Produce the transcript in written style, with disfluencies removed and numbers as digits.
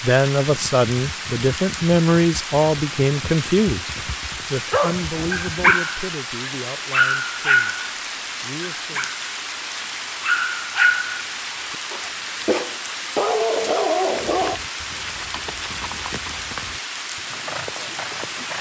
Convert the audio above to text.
Then, of a sudden, the different memories all became confused. With unbelievable rapidity, the outlines changed.